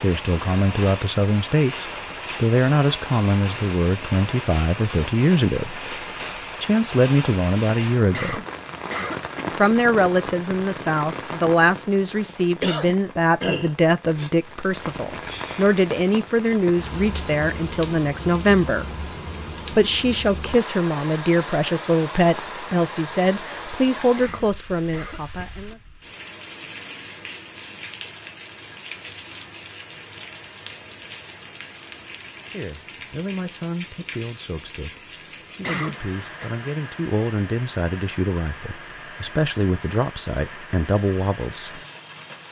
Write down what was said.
They are still common throughout the southern states, though they are not as common as they were 25 or 30 years ago. Chance led me to one about a year ago. From their relatives in the South, the last news received had been that of the death of Dick Percival, nor did any further news reach there until the next November. "But she shall kiss her mama, dear precious little pet," Elsie said. "Please hold her close for a minute, Papa." Here, Billy, my son, take the old soap stick. She's a good piece, but I'm getting too old and dim-sighted to shoot a rifle, especially with the drop sight and double wobbles.